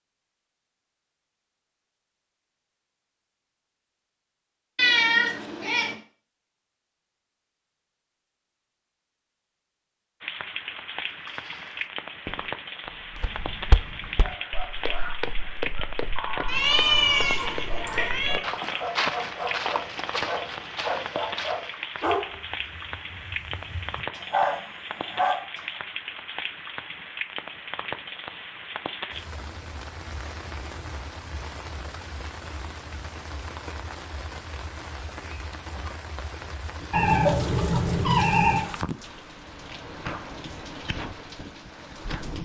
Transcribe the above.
(no speech)